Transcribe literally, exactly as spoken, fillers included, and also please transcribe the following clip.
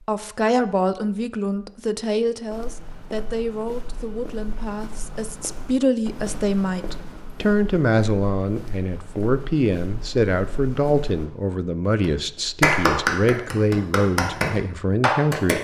Of Gairbald and Wiglund, the tale tells that they rode the woodland paths as speedily as they might. Turn to Mazalan and at four p m set out for Dalton over the muddiest, stickiest red clay roads I ever encountered.